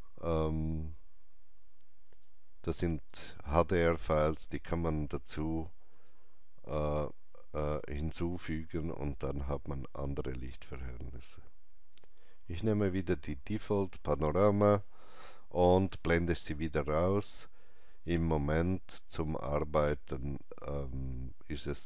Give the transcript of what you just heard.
Das sind HDR-Files, die kann man dazu hinzufügen und dann hat man andere Lichtverhältnisse. Ich nehme wieder die Default Panorama und blende sie wieder raus. Im Moment zum Arbeiten ist es